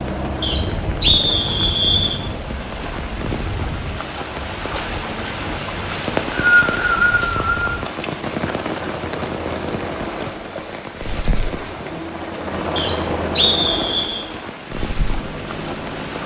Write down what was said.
(no speech)